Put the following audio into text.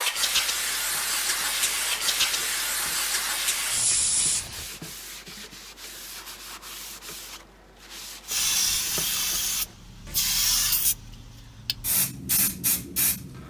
(no speech)